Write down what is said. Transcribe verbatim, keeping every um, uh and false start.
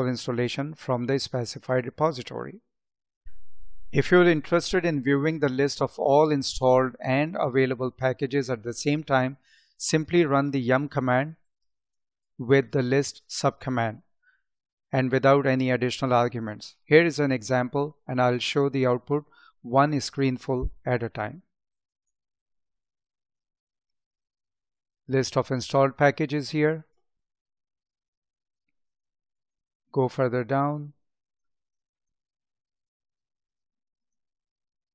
installation from the specified repository. If you're interested in viewing the list of all installed and available packages at the same time, simply run the yum command with the list subcommand and without any additional arguments. Here is an example, and I'll show the output one screenful at a time. List of installed packages here. Go further down.